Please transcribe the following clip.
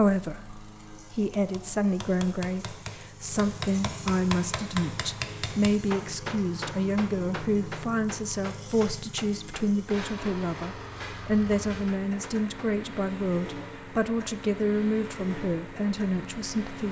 However, he added, suddenly grown grave, something I must admit may be excused. A young girl who finds herself forced to choose between the guilt of her lover and that of a man is deemed great by the world, but altogether removed from her and her natural sympathies.